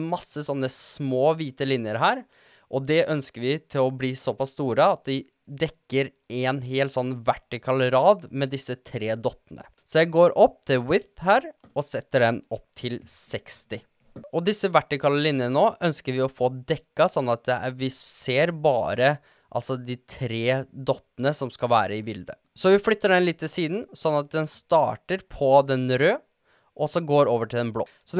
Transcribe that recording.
masse sånne små hvite linjer her, og det ønsker vi til å bli såpass store at de dekker en hel sånn vertikal rad med disse 3 dottene. Så jeg går opp til width her, og setter den opp til 60. Og disse vertikale linjene nå ønsker vi å få dekket, sånn at vi ser bare altså de 3 dottene som skal være i bildet. Så vi flytter den litt til siden, sånn at den starter på den røde, og så går over til den blå. Så